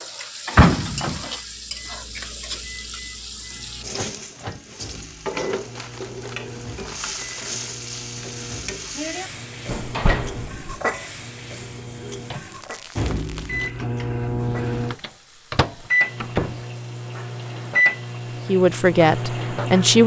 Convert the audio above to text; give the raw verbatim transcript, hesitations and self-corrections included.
He would forget, and she